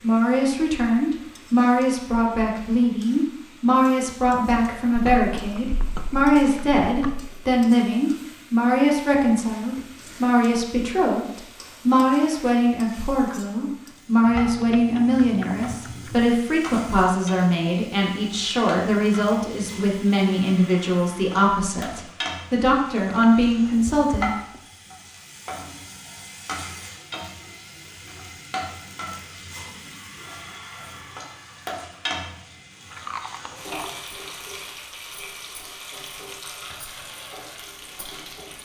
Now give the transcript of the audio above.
Marius returned. Marius brought back bleeding. Marius brought back from a barricade. Marius dead, then living. Marius reconciled. Marius betrothed. Marius wedding a poor girl. Marius wedding a millionairess. But if frequent pauses are made, and each short, the result is with many individuals the opposite. The doctor, on being consulted,